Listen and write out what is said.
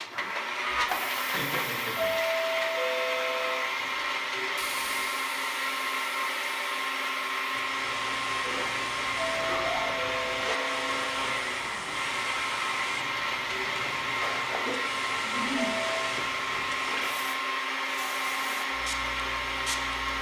(no speech)